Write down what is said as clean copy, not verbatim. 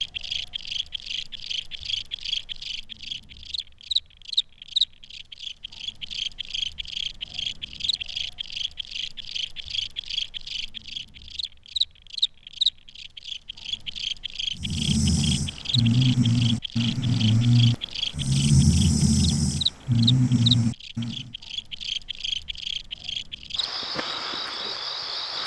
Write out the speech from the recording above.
(no speech)